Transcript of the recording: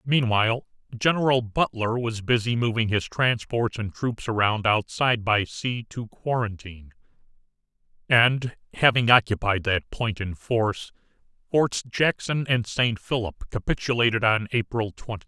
Meanwhile, General Butler was busy moving his transports and troops around outside by sea to quarantine. And, having occupied that point in force, Forts Jackson and St. Philip capitulated on April 20.